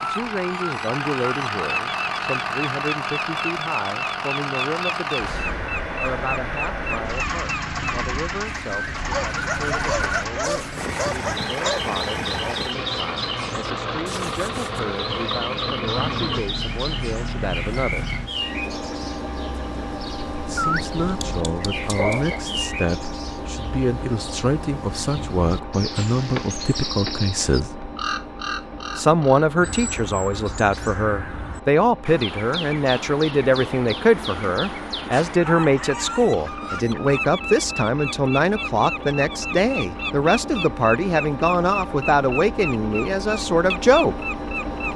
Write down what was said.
Two ranges of undulating hills, some 350 feet high, forming the rim of the basin, are about a half-mile apart, while the river itself is about a third of a mile long, leaving more bottom than alternate sides, as the stream in gentle curve rebounds from the rocky base of one hill to that of another. It seems natural that our next step should be an illustrating of such work by a number of typical cases. Some one of her teachers always looked out for her. They all pitied her and naturally did everything they could for her, as did her mates at school. I didn't wake up this time until 9 o'clock the next day, the rest of the party having gone off without awakening me as a sort of joke.